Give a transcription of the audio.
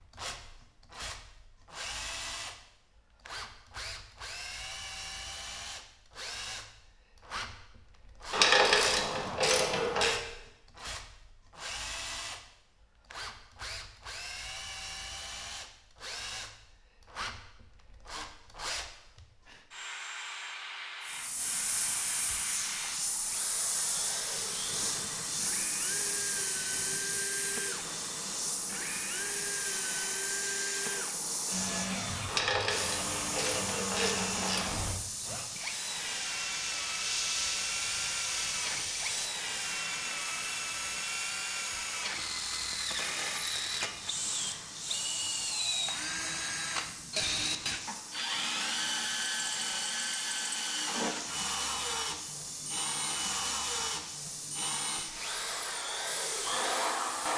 (no speech)